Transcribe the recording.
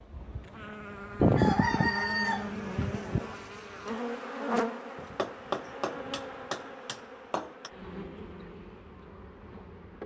(no speech)